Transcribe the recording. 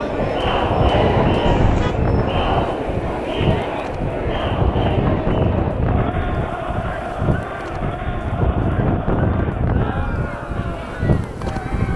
(no speech)